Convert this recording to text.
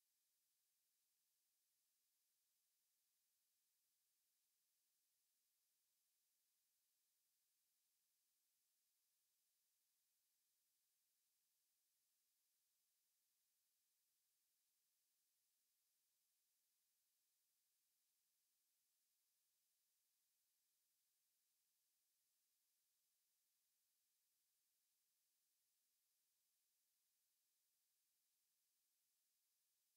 (no speech)